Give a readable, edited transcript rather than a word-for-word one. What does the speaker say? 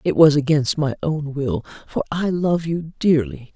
It was against my own will, for I love you dearly.